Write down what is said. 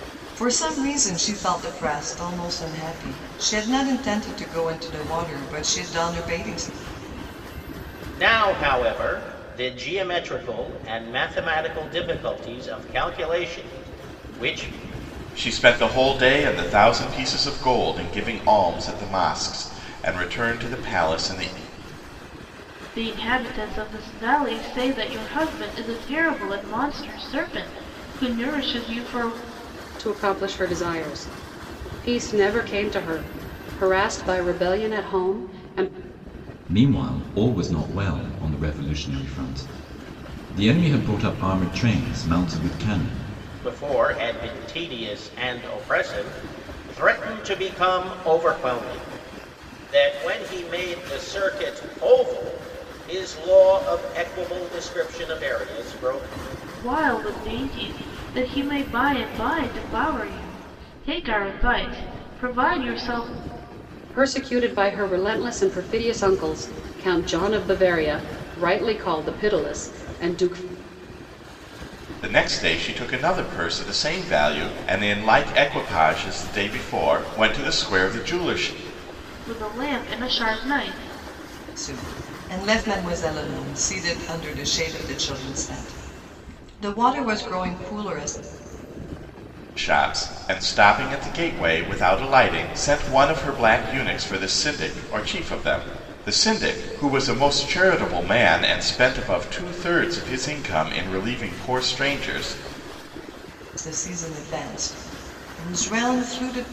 For some reason she felt depressed, almost unhappy. She had not intended to go into the water, but she had donned her bathing suit. Now, however, the geometrical and mathematical difficulties of calculation, which... She spent the whole day on the 1,000 pieces of gold in giving alms at the mosques, and returned to the palace in the... The inhabitants of this valley say that your husband is a terrible and monstrous serpent, who nourishes you to accomplish her desires. Peace never came to her, harassed by rebellion at home and... Meanwhile, all was not well on the revolutionary front. The enemy had brought up armored trains mounted with cannon. Before had been tedious and oppressive, threatened to become overwhelming. That when he made the circuit oval, his law of equable description of areas broke. Wild with dainties, that he may by and by devour you. Take our advice. Provide yourself... Persecuted by her relentless and perfidious uncles, Count John of Bavaria, rightly called the Pitiless, and Duke... The next day she took another purse of the same value, and in like equipage as the day before, went to the square of the jeweler's with a lamp and a sharp knife. And left Mademoiselle alone, seated under the shade of the children's tent. The water was growing cooler as... shops, and stopping at the gateway without alighting, sent one of her black eunuchs for the syndic, or chief of them. The syndic, who was a most charitable man and spent above 2/3 of his income in relieving poor strangers. The season advanced, and his realm flew